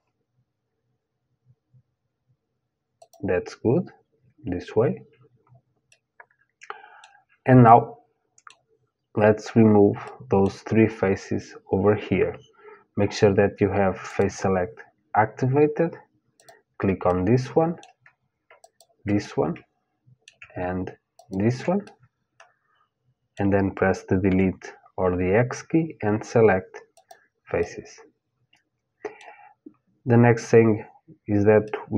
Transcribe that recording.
That's good, this way. And now let's remove those 3 faces over here. Make sure that you have face select activated. Click on this one, and this one, and then press the delete or the X key and select faces. The next thing is that